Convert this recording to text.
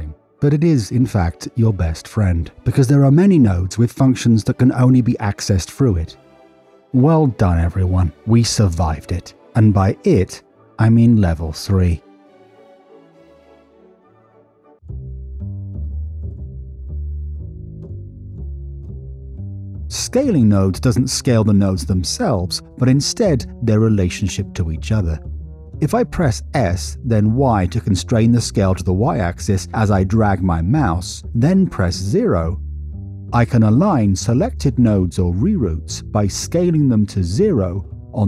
But it is, in fact, your best friend, because there are many nodes with functions that can only be accessed through it. Well done, everyone. We survived it. And by it, I mean level 3. Scaling nodes doesn't scale the nodes themselves, but instead their relationship to each other. If I press S, then Y to constrain the scale to the Y-axis as I drag my mouse, then press 0, I can align selected nodes or reroutes by scaling them to 0 on